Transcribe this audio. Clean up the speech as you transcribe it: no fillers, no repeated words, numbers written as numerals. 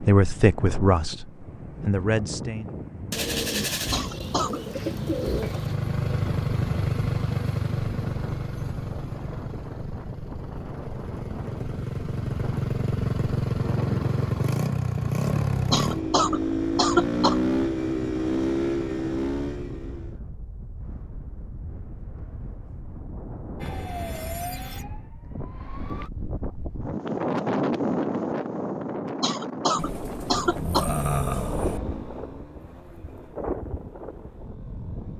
They were thick with rust, and the red stain...